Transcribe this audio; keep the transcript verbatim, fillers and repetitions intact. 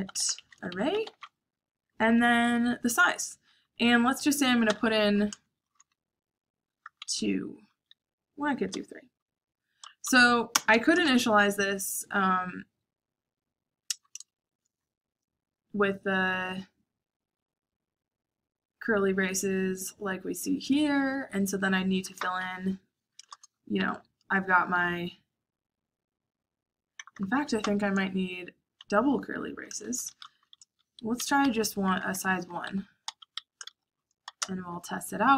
array, and then the size. And let's just say I'm going to put in two. Well, I could do three. So I could initialize this um, with the curly braces like we see here, and so then I need to fill in, you know, I've got my, in fact, I think I might need double curly braces. Let's try just one, a size one, and we'll test it out.